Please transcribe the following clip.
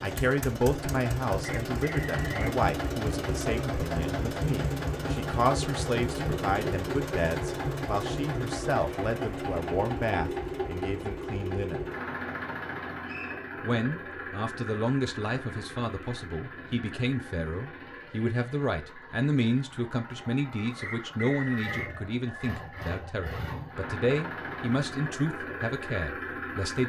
I carried them both to my house and delivered them to my wife, who was of the same opinion with me. She caused her slaves to provide them good beds, while she herself led them to our warm bath and gave them clean linen. When, after the longest life of his father possible, he became Pharaoh, he would have the right and the means to accomplish many deeds of which no one in Egypt could even think without terror. But today he must in truth have a care, lest they